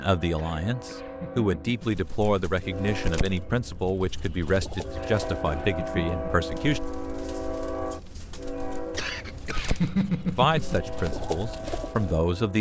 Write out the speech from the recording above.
of the alliance, who would deeply deplore the recognition of any principle which could be wrested to justify bigotry and persecution, divide such principles from those of the